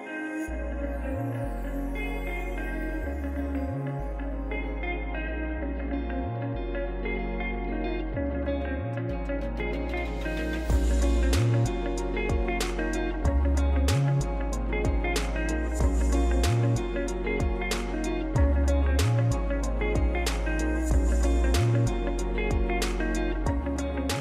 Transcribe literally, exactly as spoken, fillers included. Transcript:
(no speech)